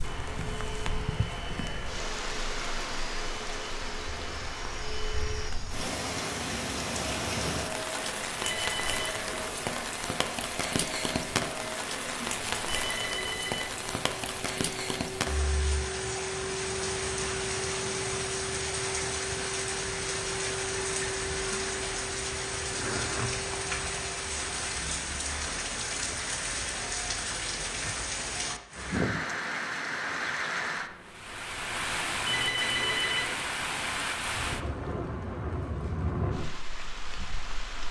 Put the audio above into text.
(no speech)